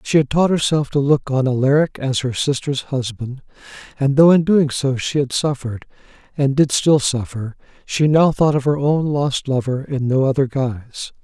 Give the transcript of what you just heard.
She had taught herself to look on Alaric as her sister's husband, and though in doing so she had suffered, and did still suffer, she now thought of her own lost lover in no other guise.